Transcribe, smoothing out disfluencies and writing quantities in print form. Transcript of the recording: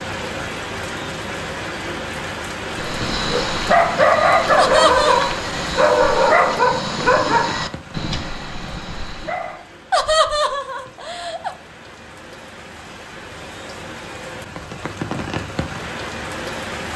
(no speech)